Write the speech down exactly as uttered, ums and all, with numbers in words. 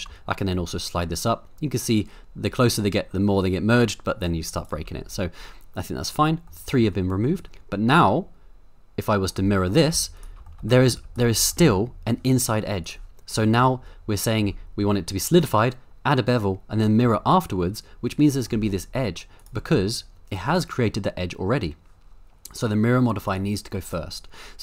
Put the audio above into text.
I can then also slide this up. You can see the closer they get, the more they get merged, but then you start breaking it. So I think that's fine. Three have been removed. But now, if I was to mirror this, there is there is still an inside edge. So now we're saying we want it to be solidified, add a bevel, and then mirror afterwards, which means there's going to be this edge because it has created the edge already. So the mirror modifier needs to go first.